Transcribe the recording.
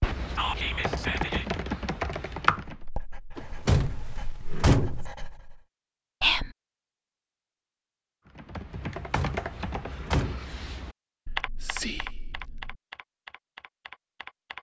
C